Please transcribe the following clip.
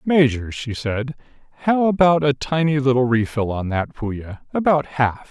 "Major," she said, "how about a tiny little refill on that puya, about half?"